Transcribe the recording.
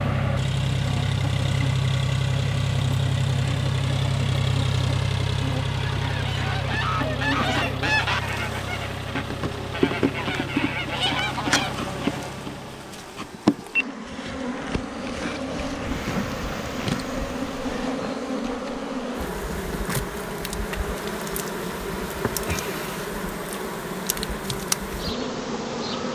(no speech)